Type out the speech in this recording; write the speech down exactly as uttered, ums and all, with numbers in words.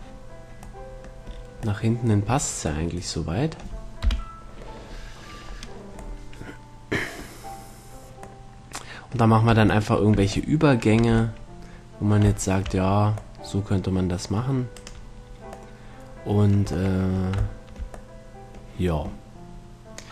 Nach hinten passt es ja eigentlich soweit. Und da machen wir dann einfach irgendwelche Übergänge, wo man jetzt sagt, ja, so könnte man das machen. Und äh, ja.